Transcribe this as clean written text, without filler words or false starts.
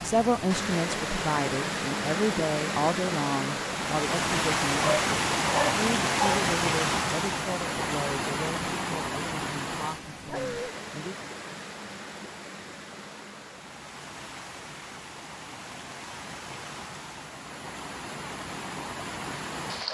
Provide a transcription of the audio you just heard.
Several instruments were provided, and every day, all day long, while the exposition lasted, food, TV visitors, and every quarter of the globe were ready to report everything in talk and film.